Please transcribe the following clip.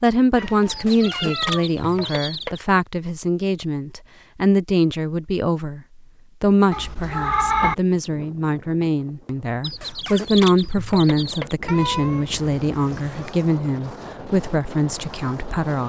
Let him but once communicate to Lady Ongar the fact of his engagement, and the danger would be over, though much, perhaps, of the misery might remain. There was the non-performance of the commission which Lady Ongar had given him with reference to Count Pateroff.